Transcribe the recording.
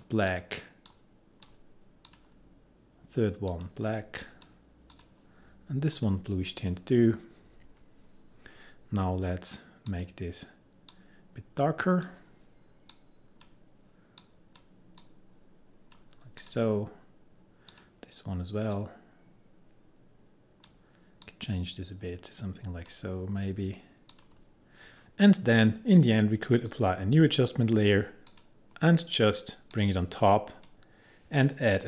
black, third one black, and this one bluish tint too. Now let's make this a bit darker, like so. This one as well. Change this a bit to something like so maybe. And then in the end we could apply a new adjustment layer and just bring it on top and add